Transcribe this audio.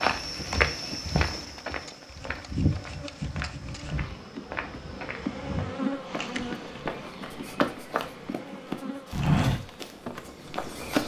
(no speech)